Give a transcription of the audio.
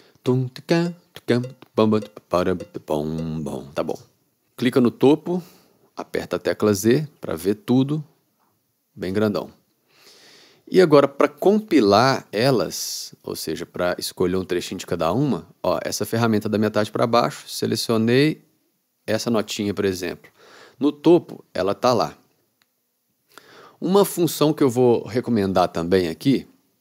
Tá bom. Clica no topo, aperta a tecla Z para ver tudo bem grandão. E agora, para compilar elas, ou seja, para escolher um trechinho de cada uma, ó, essa ferramenta da metade para baixo, selecionei essa notinha, por exemplo. No topo, ela está lá. Uma função que eu vou recomendar também aqui